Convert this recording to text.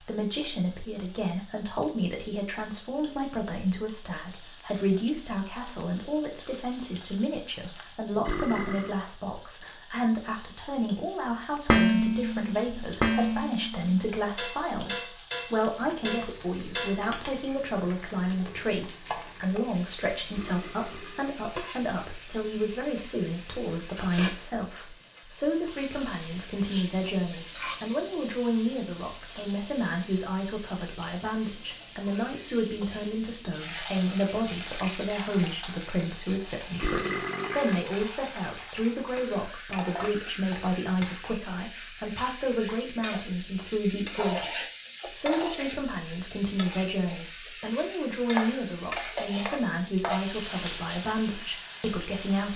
The magician appeared again, and told me that he had transformed my brother into a stag, had reduced our castle and all its defences to miniature, and locked them up in a glass box, and, after turning all our household into different vapours, had banished them into glass phials. Well, I can get it for you, without taking the trouble of climbing the tree." And Long stretched himself up and up and up, till he was very soon as tall as the pine itself. So the three companions continued their journey, and when they were drawing near the rocks they met a man whose eyes were covered by a bandage, and the knights who had been turned into stone came in a body to offer their homage to the prince who had set them free. Then they all set out through the grey rocks by the breach made by the eyes of Quickeye, and passed over great mountains and through deep woods. So the three companions continued their journey, and when they were drawing near the rocks they met a man whose eyes were covered by a bandage. Of getting out